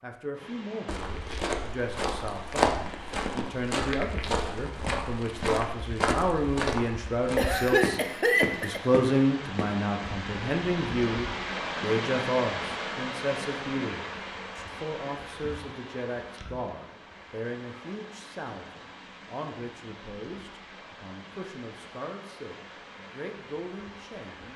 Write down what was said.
After a few more words addressed to Sal, he turned to the other quarter, from which the officers now removed the enshrouding silks, disclosing to my now comprehending view Rhaja Thoris, Princess of Helium, the 4 officers of the Jedak's guard, bearing a huge salver, on which reposed, on a cushion of scarlet silk, a great golden chain